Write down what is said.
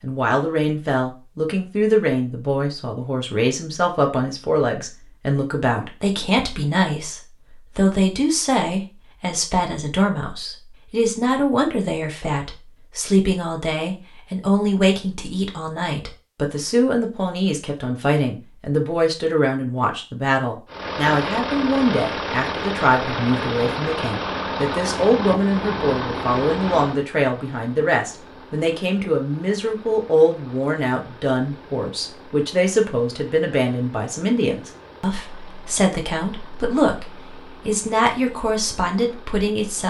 And while the rain fell, looking through the rain, the boy saw the horse raise himself up on his forelegs and look about. "They can't be nice, though they do say, as fat as a dormouse. It is not a wonder they are fat, sleeping all day and only waking to eat all night." But the Sioux and the Pawnees kept on fighting, and the boy stood around and watched the battle. Now it happened one day, after the tribe had moved away from the camp, that this old woman and her boy were following along the trail behind the rest, when they came to a miserable old worn-out dun horse, which they supposed had been abandoned by some Indians. "Said the Count, but look, is not your correspondent putting itself